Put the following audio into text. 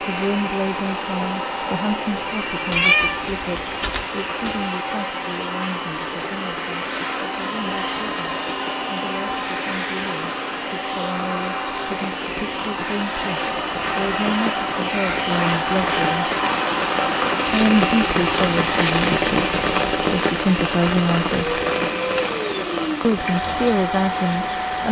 The room blazing fire, the handsome carpet on which it glittered, the exceedingly costly arrangement of the furniture, of the room as given, and the light of the chandelier, which fell on all, produced a picture of home peace. There was no matter for her to remain breathless. "I am deeply sorry for you," was the sympathizing answer. "Go from fear of agony, and